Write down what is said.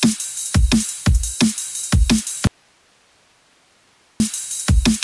(no speech)